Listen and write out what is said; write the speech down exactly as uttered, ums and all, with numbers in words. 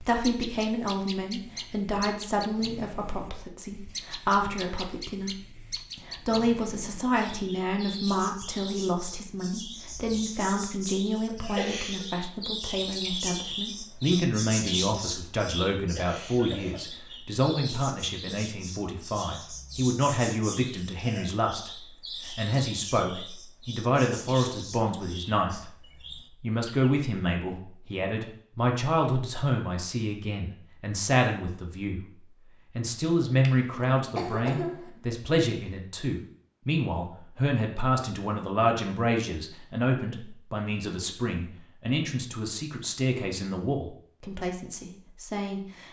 Duffy became an alderman, and died suddenly of apoplexy, after a public dinner. Dolly was a society man of mark till he lost his money. Then he found congenial employment in a fashionable tailoring establishment. Lincoln remained in the office with Judge Logan about four years, dissolving partnership in eighteen forty-five. He would not have you a victim to Henry's lust, and as he spoke, he divided the forester's bonds with his knife. "You must go with him, Mabel," he added. "My childhood's home I see again, and sadden with the view. And still as memory crowds the brain, there's pleasure in it too." Meanwhile, Herne had passed into one of the large embrasures, and opened, by means of a spring, an entrance to a secret staircase in the wall. Complacency, saying,